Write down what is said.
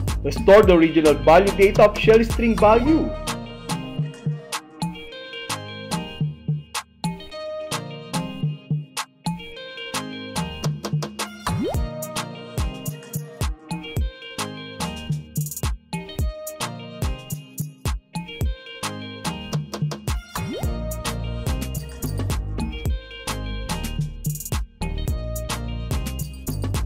Restore the original value data of shell string value.